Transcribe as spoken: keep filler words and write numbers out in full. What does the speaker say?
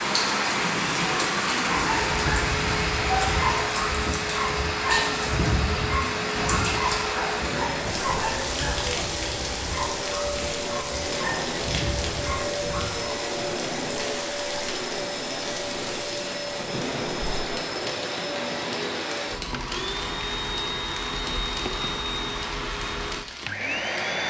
(no speech)